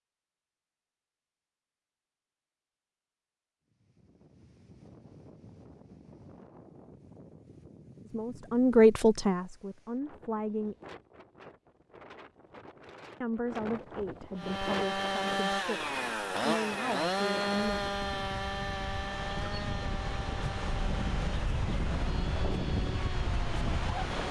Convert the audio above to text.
His most ungrateful task with unflagging numbers out of 8 had been published by